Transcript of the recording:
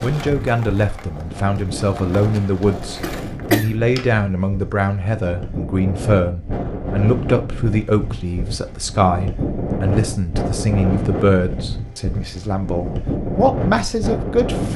When Joe Gander left them and found himself alone in the woods, then he lay down among the brown heather and green fern, and looked up through the oak leaves at the sky, and listened to the singing of the birds. Said Mrs. Lambole, "What masses of good